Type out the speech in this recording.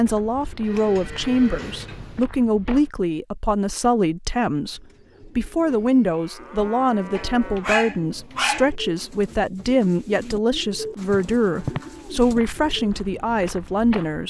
stands a lofty row of chambers, looking obliquely upon the sullied Thames. Before the windows, the lawn of the Temple Gardens stretches with that dim yet delicious verdure, so refreshing to the eyes of Londoners.